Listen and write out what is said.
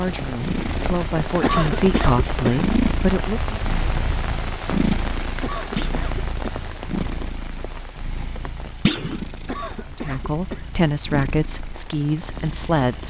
large room, 12 by 14 feet possibly, but it looked... tackle, tennis rackets, skis, and sleds.